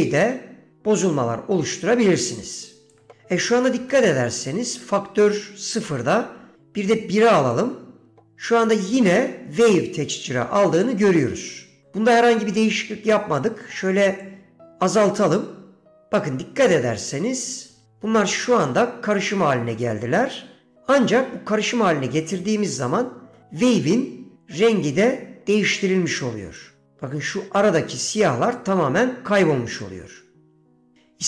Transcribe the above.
de bozulmalar oluşturabilirsiniz. Şu anda dikkat ederseniz faktör 0'da bir de 1'i alalım. Şu anda yine wave texture'a aldığını görüyoruz. Bunda herhangi bir değişiklik yapmadık. Şöyle azaltalım. Bakın dikkat ederseniz bunlar şu anda karışım haline geldiler. Ancak bu karışım haline getirdiğimiz zaman wave'in rengi de değiştirilmiş oluyor. Bakın şu aradaki siyahlar tamamen kaybolmuş oluyor.